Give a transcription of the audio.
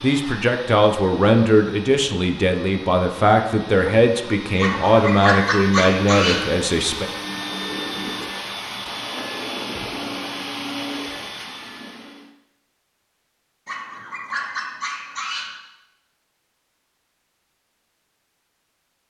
These projectiles were rendered additionally deadly by the fact that their heads became automatically magnetic as they spun.